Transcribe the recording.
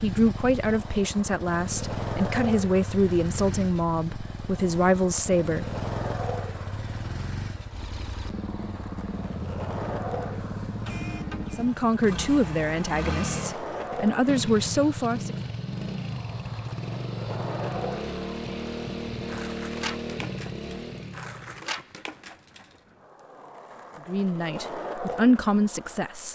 He grew quite out of patience at last, and cut his way through the insulting mob with his rival's saber. Some conquered 2 of their antagonists, and others were so far Green Knight with uncommon success.